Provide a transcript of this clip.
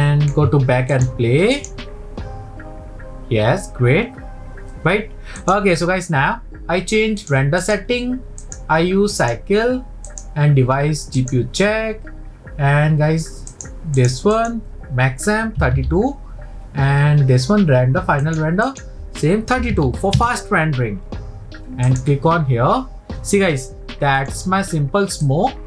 and go to back and play. Yes, great. Right. Okay, so guys, now I change render setting. I use cycle and device GPU check, and guys, this one maxam 32, and this one render final render same 32 for fast rendering, and click on here. See guys, that's my simple smoke.